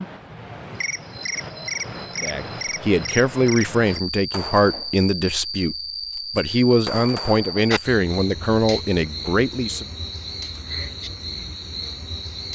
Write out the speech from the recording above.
He had carefully refrained from taking part in the dispute, but he was on the point of interfering when the colonel, in a greatly